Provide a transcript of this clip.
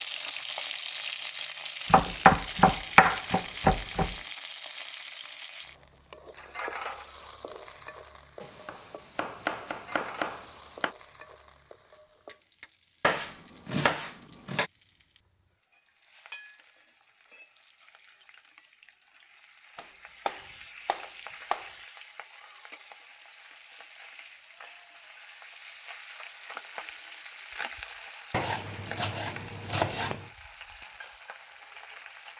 (no speech)